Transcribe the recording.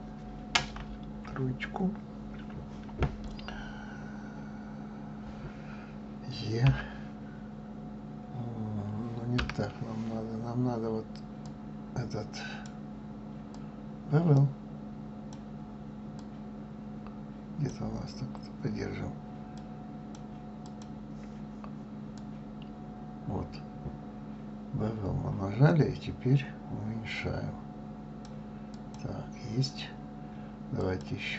ручку. Е. Ну не так нам надо. Нам надо вот этот был. Где-то у нас так подержим. Вот. Bevel мы нажали и теперь уменьшаем. Так, есть. Давайте еще.